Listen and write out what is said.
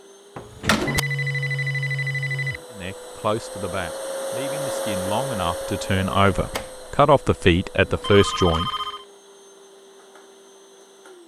Neck close to the back, leaving the skin long enough to turn over. Cut off the feet at the first joint